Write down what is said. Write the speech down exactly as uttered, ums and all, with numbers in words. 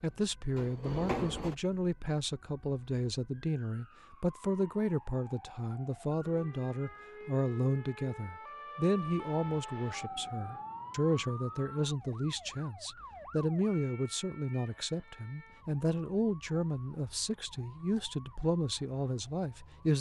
At this period, the Marquis would generally pass a couple of days at the deanery, but for the greater part of the time the father and daughter are alone together. Then he almost worships her, assures her that there isn't the least chance, that Amelia would certainly not accept him, and that an old German of sixty, used to diplomacy all his life, is